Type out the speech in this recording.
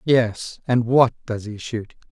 Yes, and what does he shoot?